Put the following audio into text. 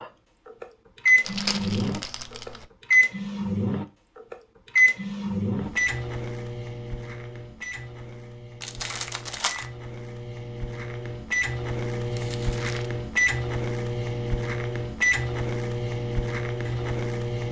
(no speech)